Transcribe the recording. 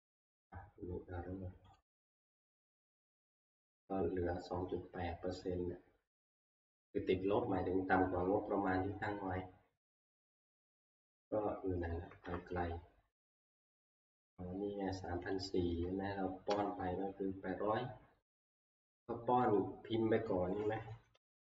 เหลือ 2.8% คือติดลบหมายถึงต่ำกว่างบประมาณที่ตั้งไว้ก็อยู่นั่นแหละไกลนี่ไง 3,400 ใช่ไหมเราป้อนไปก็คือ800ก็ป้อนพิมพ์ไปก่อนใช่ไหม